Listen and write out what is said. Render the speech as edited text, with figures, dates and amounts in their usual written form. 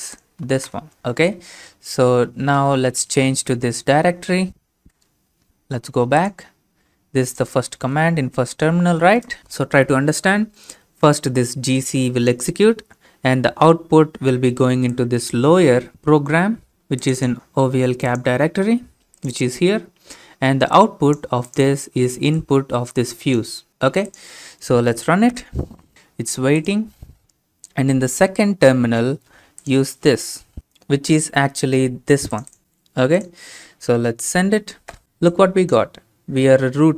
this one. Okay, so now let's change to this directory. Let's go back. This is the first command in first terminal, right? So try to understand. First, this GC will execute and the output will be going into this lower program, which is in OVL cap directory, which is here. And the output of this is input of this fuse. Okay, so let's run it. It's waiting. And in the second terminal, use this, which is actually this one. Okay, so let's send it. Look what we got. We are a root